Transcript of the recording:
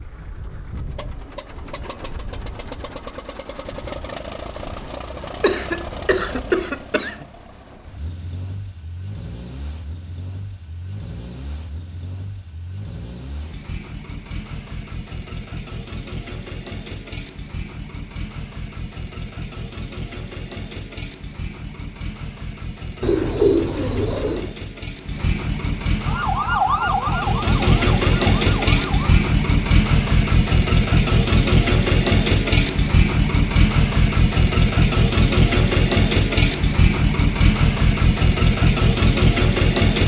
(no speech)